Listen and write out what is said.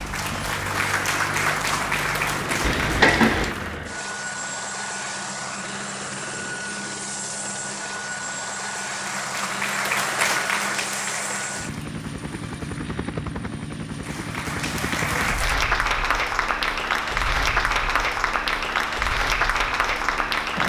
(no speech)